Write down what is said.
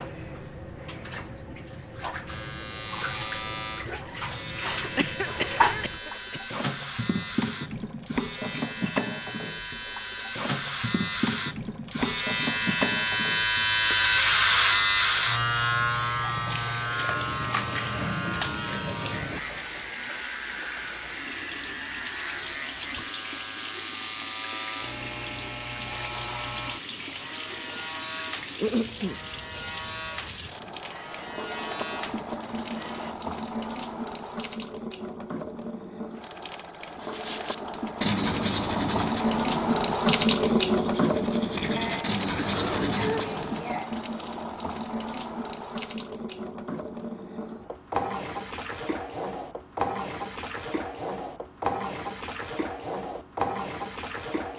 (no speech)